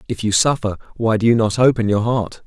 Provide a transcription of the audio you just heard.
If you suffer, why do you not open your heart?